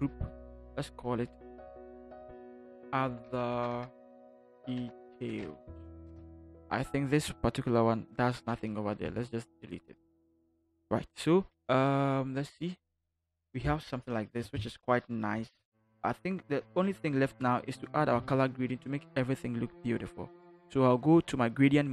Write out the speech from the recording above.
group, let's call it other details. I think this particular one does nothing over there. Let's just delete it. Right, so let's see, we have something like this, which is quite nice. I think the only thing left now is to add our color gradient to make everything look beautiful. So I'll go to my gradient